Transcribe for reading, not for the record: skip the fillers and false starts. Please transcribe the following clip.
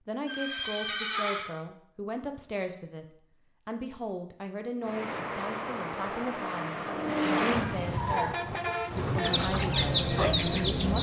Then I gave scroll to the slave girl, who went upstairs with it, and behold, I heard a noise of dancing and clapping of hands, and deemed they astir. And behind me came a voice, in which much